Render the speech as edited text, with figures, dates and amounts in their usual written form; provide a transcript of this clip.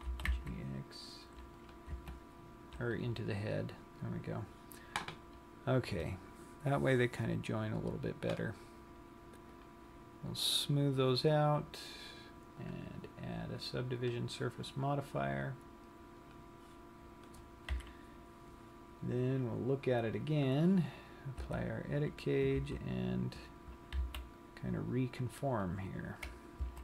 GX, or into the head. There we go. Okay, that way they kind of join a little bit better. We'll smooth those out and add a subdivision surface modifier. Then we'll look at it again, apply our edit cage, and kind of reconform here.